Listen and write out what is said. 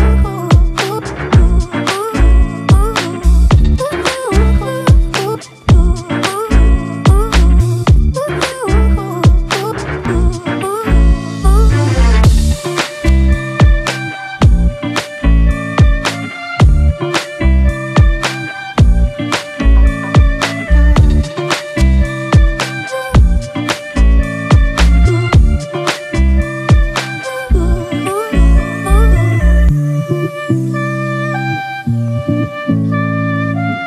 (no speech)